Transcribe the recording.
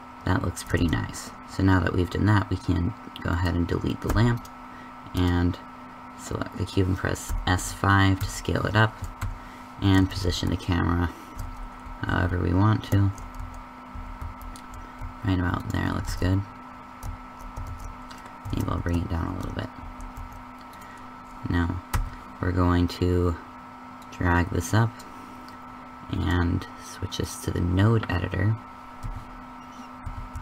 That looks pretty nice. So now that we've done that, we can go ahead and delete the lamp, and select the cube and press S5 to scale it up, and position the camera however we want to. Right about there looks good. Maybe I'll bring it down a little bit. Now, we're going to drag this up and switch this to the node editor.